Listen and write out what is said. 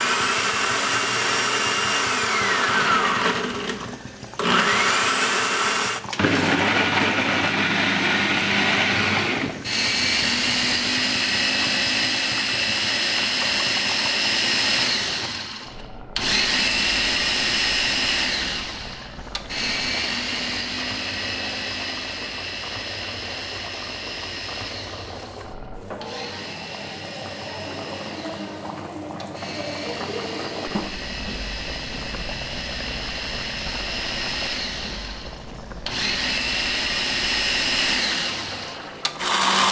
(no speech)